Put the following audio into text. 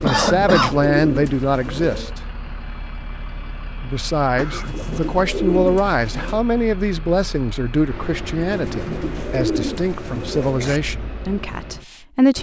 In savage land, they do not exist. Besides, the question will arise, how many of these blessings are due to Christianity, as distinct from civilization? And cat. And the